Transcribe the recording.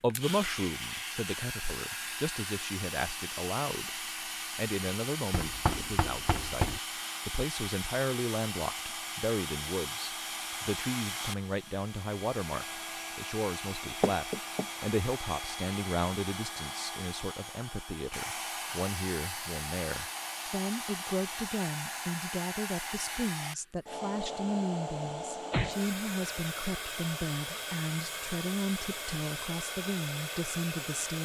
"Of the mushroom," said the caterpillar, just as if she had asked it aloud, and in another moment it was out of sight. The place was entirely landlocked, buried in woods, the trees coming right down to high water mark, the shores mostly flat, and a hilltop standing round at a distance in a sort of amphitheatre, one here, one there. Then it groped again and gathered up the spoons that flashed in the moonbeams. She and her husband crept from bed and, treading on tiptoe across the room, descended the stairs.